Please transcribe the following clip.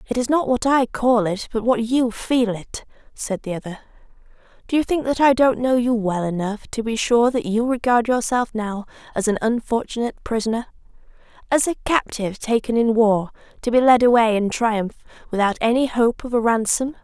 "It is not what I call it, but what you feel it," said the other. "Do you think that I don't know you well enough to be sure that you regard yourself now as an unfortunate prisoner? As a captive taken in war, to be led away in triumph, without any hope of a ransom?